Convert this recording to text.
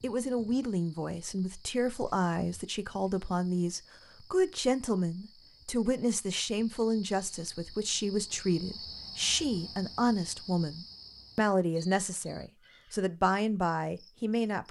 It was in a wheedling voice and with tearful eyes that she called upon these good gentlemen to witness the shameful injustice with which she was treated, she, an honest woman. Malady is necessary, so that by and by he may not